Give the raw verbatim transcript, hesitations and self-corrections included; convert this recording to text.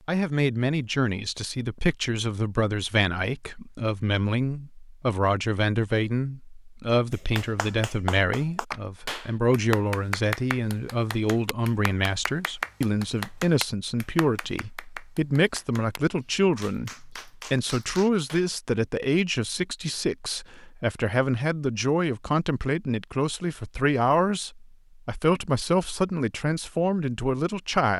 I have made many journeys to see the pictures of the brothers Van Eyck, of Memling, of Roger van der Weyden, of the painter of the Death of Mary, of Ambrogio Lorenzetti, and of the old Umbrian masters. Feelings of innocence and purity. It makes them like little children. And so true is this, that at the age of sixty-six, after having had the joy of contemplating it closely for three hours, I felt myself suddenly transformed into a little child.